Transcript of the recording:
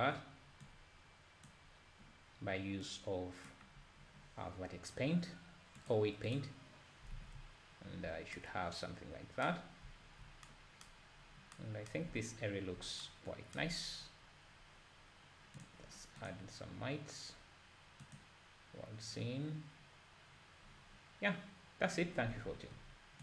by use of vertex paint, O8 paint, and I should have something like that. And I think this area looks quite nice. Let's add in some mites. World scene. Yeah, that's it. Thank you for watching.